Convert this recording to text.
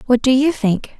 What do you think?